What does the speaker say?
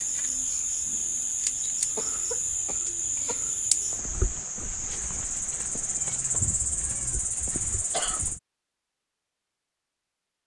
(no speech)